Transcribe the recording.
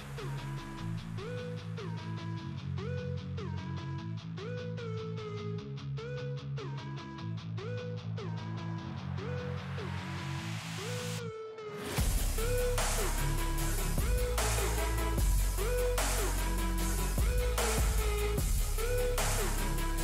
(no speech)